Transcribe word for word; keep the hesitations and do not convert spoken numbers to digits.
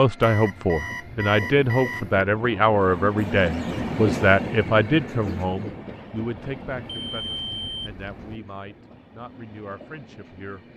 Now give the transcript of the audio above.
most I hoped for, and I did hope for that every hour of every day, was that if I did come home, we would take back the feather, and that we might not renew our friendship here